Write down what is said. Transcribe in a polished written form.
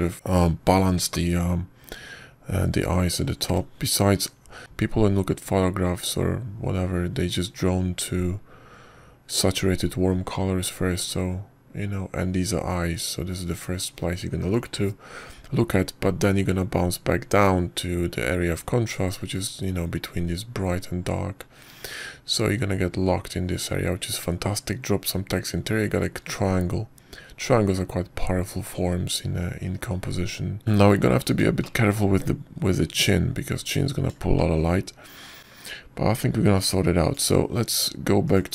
balance the eyes at the top. Besides, people when look at photographs or whatever, they just drawn to saturated warm colors first, so you know, and these are eyes, so this is the first place you're gonna look at, but then you're gonna bounce back down to the area of contrast, which is, you know, between this bright and dark. So you're gonna get locked in this area, which is fantastic. Drop some text interior. You got a triangle. Triangles are quite powerful forms in composition. Now we're gonna have to be a bit careful with the chin, because chin's gonna pull a lot of light, but I think we're gonna sort it out. So let's go back